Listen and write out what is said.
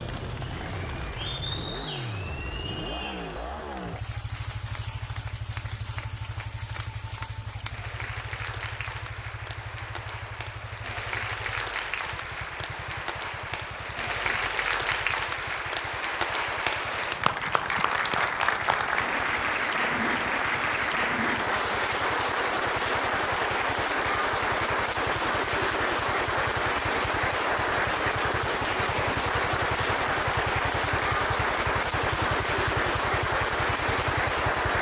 (no speech)